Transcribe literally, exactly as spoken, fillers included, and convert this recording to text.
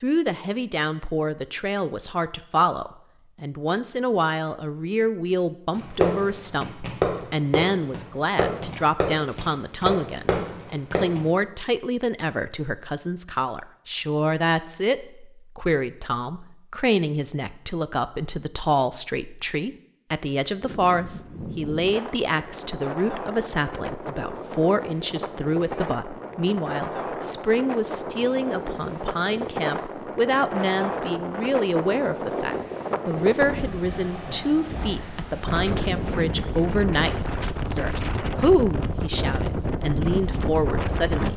Through the heavy downpour the trail was hard to follow, and once in a while a rear wheel bumped over a stump, and Nan was glad to drop down upon the tongue again and cling more tightly than ever to her cousin's collar. "Sure that's it?" queried Tom, craning his neck to look up into the tall, straight tree. At the edge of the forest he laid the axe to the root of a sapling about four inches through at the butt. Meanwhile, spring was stealing upon Pine Camp without Nan's being really aware of the fact. The river had risen two feet at the Pine Camp bridge overnight. "Hoo!" he shouted, and leaned forward suddenly